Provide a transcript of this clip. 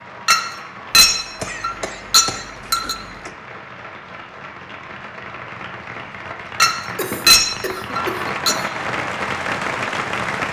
(no speech)